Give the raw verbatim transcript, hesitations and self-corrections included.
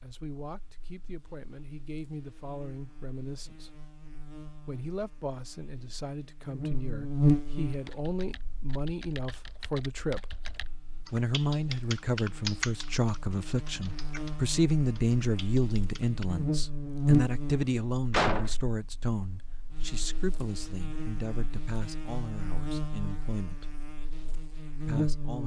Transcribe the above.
As we walked to keep the appointment, he gave me the following reminiscence. When he left Boston and decided to come to New York, he had only money enough for the trip. When her mind had recovered from the first shock of affliction, perceiving the danger of yielding to indolence, and that activity alone could restore its tone, she scrupulously endeavored to pass all her hours in employment. Pass all